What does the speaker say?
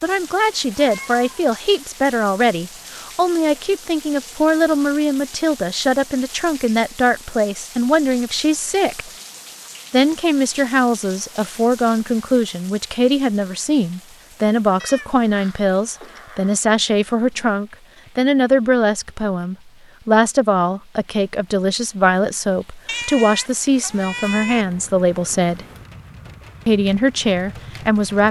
But I'm glad she did, for I feel heaps better already. Only I keep thinking of poor little Maria Matilda shut up in the trunk in that dark place, and wondering if she's sick." Then came Mr. Howells's A Foregone Conclusion, which Katy had never seen, then a box of quinine pills, then a sachet for her trunk, then another burlesque poem, last of all, a cake of delicious violet soap to wash the sea smell from her hands, the label said. Katy in her chair, and was wrapped